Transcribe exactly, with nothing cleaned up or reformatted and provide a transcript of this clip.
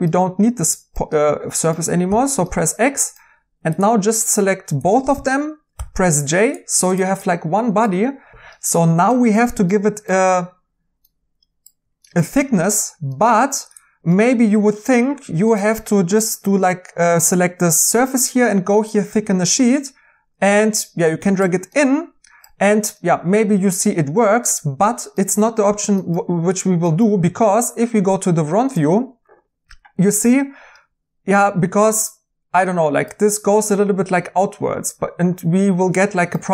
we don't need this uh, surface anymore. So press X and now just select both of them, press J. So you have like one body. So now we have to give it a, a thickness, but maybe you would think you have to just do like, uh, select the surface here and go here, thicken the sheet. And yeah, you can drag it in. And yeah, maybe you see it works, but it's not the option w which we will do, because if we go to the front view, you see, yeah, because I don't know, like this goes a little bit like outwards, but, and we will get like a problem.